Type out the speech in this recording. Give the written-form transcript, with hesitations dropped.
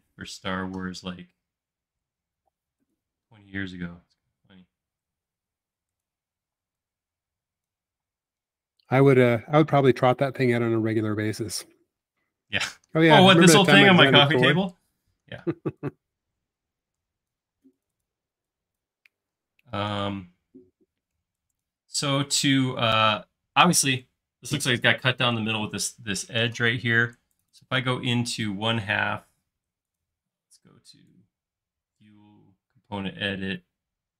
for Star Wars like 20 years ago. It's funny. I would probably trot that thing out on a regular basis. Yeah. Oh yeah. Oh, what, this whole thing on my coffee table? Yeah. So to obviously this looks like it's got cut down the middle with this edge right here. So if I go into 1/2, let's go to view component edit,